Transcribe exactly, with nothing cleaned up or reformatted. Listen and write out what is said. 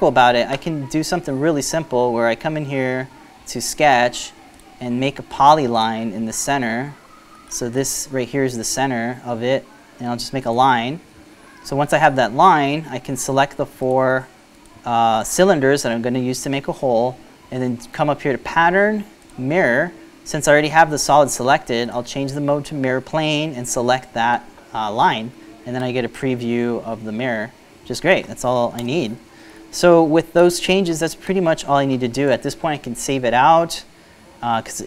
about it, I can do something really simple where I come in here to sketch and make a polyline in the center. So this right here is the center of it, and I'll just make a line. So once I have that line, I can select the four uh, cylinders that I'm going to use to make a hole, and then come up here to pattern, mirror. Since I already have the solid selected, I'll change the mode to mirror plane and select that uh, line, and then I get a preview of the mirror, which is great. That's all I need. So with those changes, that's pretty much all I need to do. At this point, I can save it out because uh,